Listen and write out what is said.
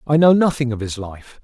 I know nothing of his life.